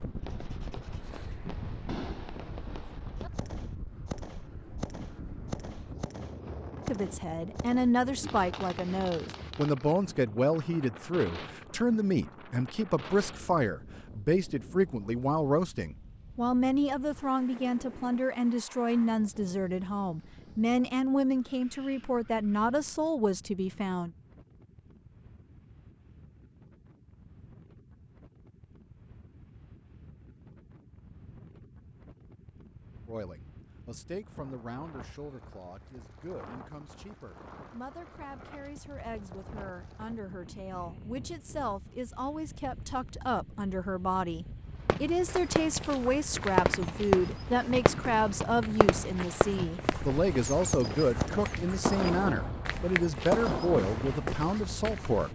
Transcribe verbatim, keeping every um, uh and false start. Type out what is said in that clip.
Of its head and another spike like a nose. When the bones get well heated through, turn the meat and keep a brisk fire. Baste it frequently while roasting. While many of the throng began to plunder and destroy Nun's deserted home, men and women came to report that not a soul was to be found. Broiling. A steak from the round or shoulder claw is good and comes cheaper. Mother crab carries her eggs with her under her tail, which itself is always kept tucked up under her body. It is their taste for waste scraps of food that makes crabs of use in the sea. The leg is also good cooked in the same manner, but it is better boiled with a pound of salt pork.